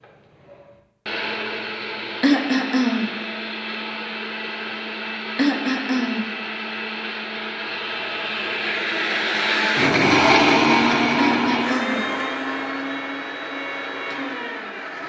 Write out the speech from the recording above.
(no speech)